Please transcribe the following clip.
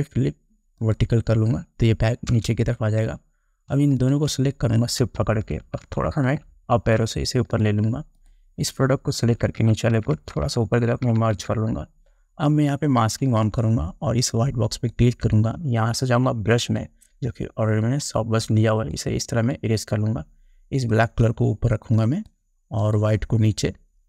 Flip vertical कर लूँगा तो ये बैग नीचे की तरफ आ जाएगा। अब इन दोनों को सिलेक्ट करूँगा सिर्फ पकड़ के, और थोड़ा सा मैं अप एरो से इसे ऊपर ले लूँगा। इस प्रोडक्ट को सिलेक्ट करके नीचे वाले को थोड़ा सा ऊपर की तरफ मैं मर्ज कर लूँगा। अब मैं यहाँ पे मास्किंग ऑन करूँगा और इस वाइट बॉक्स पे क्लिक करूँगा। यहाँ से जाऊँगा ब्रश में, जो कि ऑलरेडी मैंने सॉफ्ट ब्रश लिया हुआ है, इसे इस तरह मैं इरेज कर लूँगा। इस ब्लैक कलर को ऊपर रखूँगा मैं और वाइट को नीचे,